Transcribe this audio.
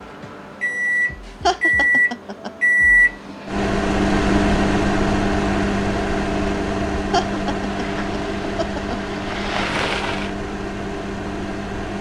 (no speech)